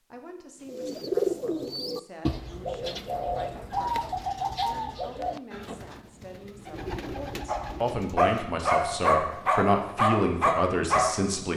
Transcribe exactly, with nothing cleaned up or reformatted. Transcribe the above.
I went to see Mister Breslin, he said, in the shed right apart. An elderly man sat, studying some reports. I often blamed myself so for not feeling for others as sensibly